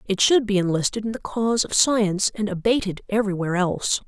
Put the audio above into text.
It should be enlisted in the cause of science and abated everywhere else.